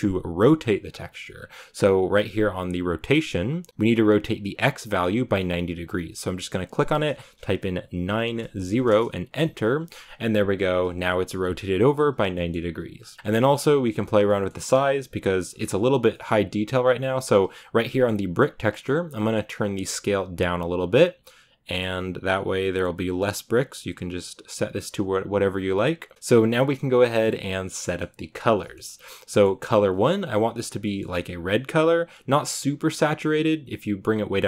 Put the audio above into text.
to rotate the texture. So right here on the rotation, we need to rotate the X value by 90 degrees. So I'm just going to click on it, type in 90 and enter, and there we go. Now it's rotated over by 90 degrees. And then also we can play around with the size because it's a little bit high detail right now. So right here on the brick texture, I'm going to turn the scale down a little bit, and that way there will be less bricks. You can just set this to whatever you like. So now we can go ahead and set up the colors. So color 1, I want this to be like a red color, not super saturated. If you bring it way down